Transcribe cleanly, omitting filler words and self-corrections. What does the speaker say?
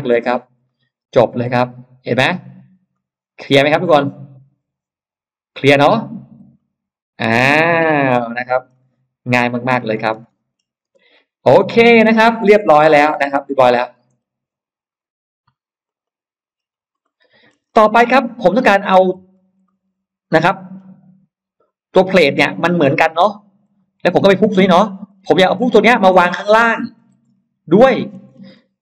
เลยครับจบเลยครับเห็นไหมเคลียร์ไหมครับทุกคนเคลียร์เนาะนะครับง่ายมากๆเลยครับโอเคนะครับเรียบร้อยแล้วนะครับเรียบร้อยแล้วต่อไปครับผมต้องการเอานะครับตัวเพลทเนี่ยมันเหมือนกันเนาะแล้วผมก็ไปพุกตัวนี้เนาะผมอยากเอาพุกตัวนี้มาวางข้างล่างด้วย